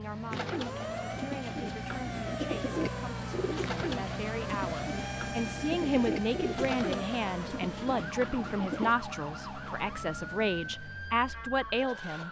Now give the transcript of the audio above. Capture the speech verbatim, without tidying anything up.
Armando ticket, hearing of his return from the chase had come to Jerusalem at that very hour, and seeing him with naked brand in hand and blood dripping from his nostrils for excess of rage, asked what ailed him.